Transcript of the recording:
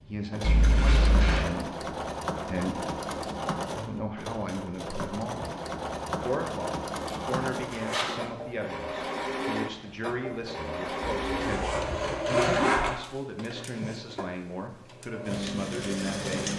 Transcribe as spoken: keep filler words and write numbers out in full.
Here's how she plays it. And I don't know how I'm going to put them all. Four o'clock, the coroner began to sum up the evidence, to which the jury listened with close attention. Is it possible that Mister and Missus Langmore could have been smothered in that bay?